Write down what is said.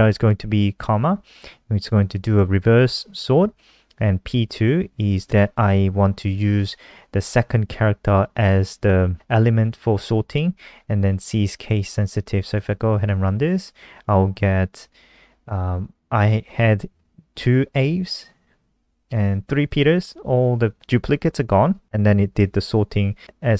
is going to be comma. It's going to do a reverse sort. And P2 is that I want to use the second character as the element for sorting, and then C is case sensitive. So if I go ahead and run this, I'll get, I had 2 A's and 3 Peters. All the duplicates are gone, and then it did the sorting as